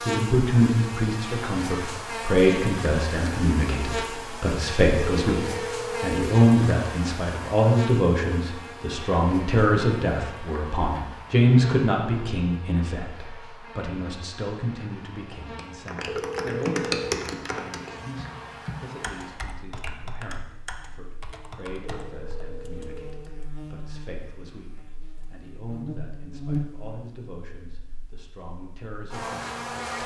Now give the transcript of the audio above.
His opportunity preached for comfort, prayed, confessed, and communicated. But his faith was weak, and he owned that in spite of all his devotions, the strong terrors of death were upon him. James could not be king in effect, but he must still continue to be king in sentiment. Prayed, confessed, and communicated. But his faith was weak, and he owned that in spite of all his devotions, the strong terrors of death